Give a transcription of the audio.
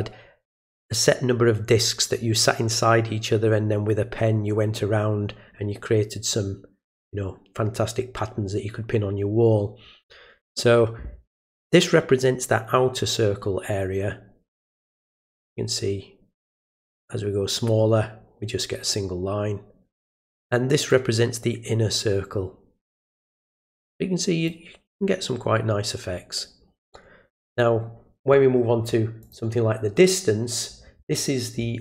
a set number of discs that you sat inside each other, and then with a pen you went around and you created some, you know, fantastic patterns that you could pin on your wall. So this represents that outer circle area. You can see as we go smaller, we just get a single line. And this represents the inner circle. You can see you can get some quite nice effects. Now, when we move on to something like the distance, this is the